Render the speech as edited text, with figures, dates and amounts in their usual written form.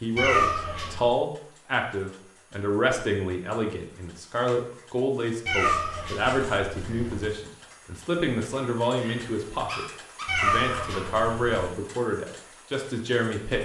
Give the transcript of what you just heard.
He rose, tall, active, and arrestingly elegant in the scarlet, gold-laced coat that advertised his new position, and slipping the slender volume into his pocket, advanced to the carved rail of the quarterdeck, just as Jeremy Pitt